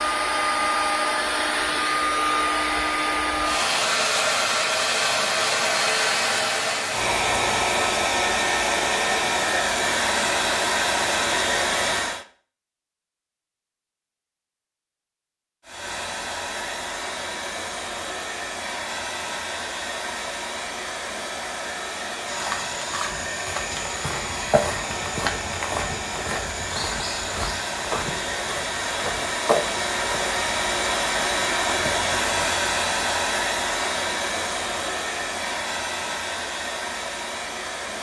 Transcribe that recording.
(no speech)